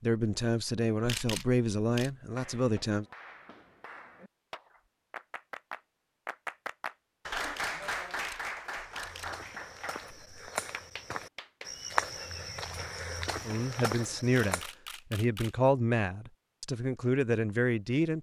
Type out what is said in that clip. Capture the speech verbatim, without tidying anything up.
There have been times today when I felt brave as a lion, and lots of other times. Had been sneered at, and he had been called mad. Must have concluded that in very deed and